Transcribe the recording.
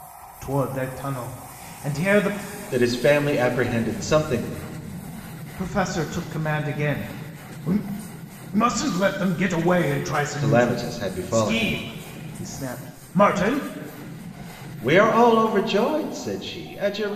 toward that tunnel, and here that his family apprehended something. Professor took command again. We mustn't let them get away and try some calamities had befallen. Scheme, he snapped. Martin? We are all overjoyed, said she, at your